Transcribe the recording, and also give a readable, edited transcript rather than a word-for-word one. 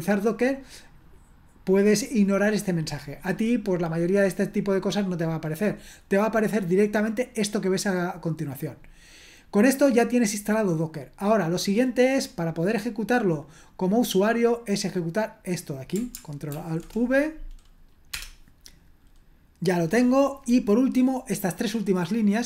Docker, puedes ignorar este mensaje. A ti, pues la mayoría de este tipo de cosas no te va a aparecer. Te va a aparecer directamente esto que ves a continuación. Con esto ya tienes instalado Docker. Ahora, lo siguiente es, para poder ejecutarlo como usuario, es ejecutar esto de aquí. Control-Alt-V. Ya lo tengo. Y por último, estas tres últimas líneas,